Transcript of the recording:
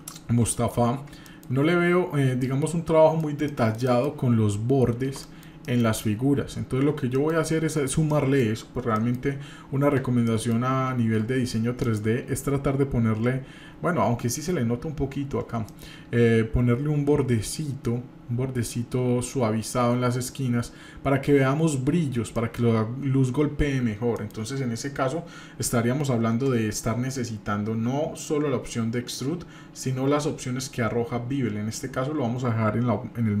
Mustafa, no le veo, digamos, un trabajo muy detallado con los bordes en las figuras. Entonces lo que yo voy a hacer es sumarle eso. Pues realmente una recomendación a nivel de diseño 3D es tratar de ponerle, bueno, aunque sí se le nota un poquito acá, ponerle un bordecito suavizado en las esquinas para que veamos brillos, para que la luz golpee mejor. Entonces en ese caso estaríamos hablando de estar necesitando no solo la opción de Extrude, sino las opciones que arroja Bevel. En este caso lo vamos a dejar en el